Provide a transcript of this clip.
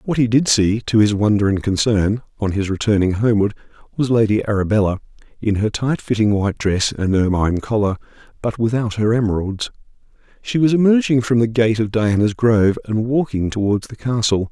What he did see, to his wonder and concern, on his returning homeward, was Lady Arabella, in her tight-fitting white dress and ermine collar, but without her emeralds. She was emerging from the gate of Diana's Grove and walking towards the castle,